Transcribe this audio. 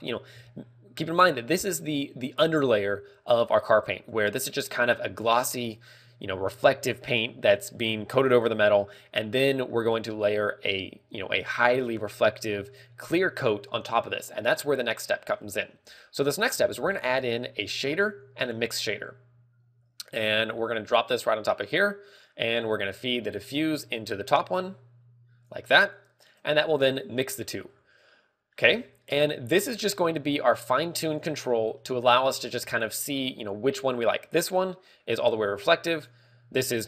keep in mind that this is the underlayer of our car paint, where this is just kind of a glossy, reflective paint that's being coated over the metal, and then we're going to layer a highly reflective clear coat on top of this, and that's where the next step comes in. So this next step is we're going to add in a shader and a mix shader, and we're going to drop this right on top of here, and we're going to feed the diffuse into the top one like that, and that will then mix the two. Okay, and this is just going to be our fine-tuned control to allow us to just kind of see, which one we like. This one is all the way reflective. This is